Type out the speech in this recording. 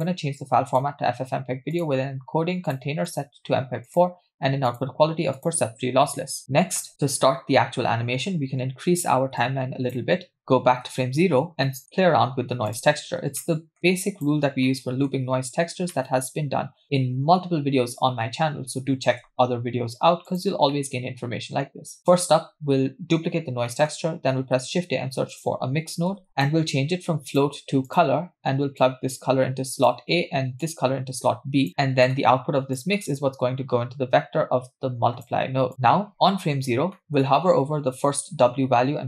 I'm going to change the file format to FFmpeg video with an encoding container set to MPEG-4 and an output quality of perceptually lossless. Next, to start the actual animation, we can increase our timeline a little bit, go back to frame 0 and play around with the noise texture. It's the basic rule that we use for looping noise textures that has been done in multiple videos on my channel, so do check other videos out because you'll always gain information like this. First up, we'll duplicate the noise texture, then we'll press Shift A and search for a mix node, and we'll change it from float to color, and we'll plug this color into slot A and this color into slot B, and then the output of this mix is what's going to go into the vector of the multiply node. Now on frame 0, we'll hover over the first W value and